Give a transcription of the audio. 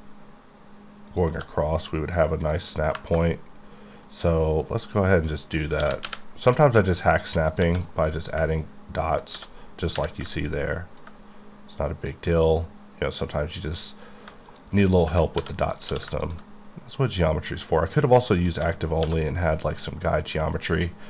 going across, we would have a nice snap point. So let's go ahead and just do that. Sometimes I just hack snapping by just adding dots, just like you see there. It's not a big deal. You know, sometimes you just need a little help with the dot system. That's what geometry is for. I could have also used active only and had like some guide geometry,